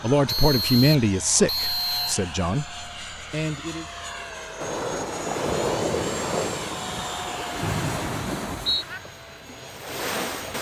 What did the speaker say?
A large part of humanity is sick, said John, and it is...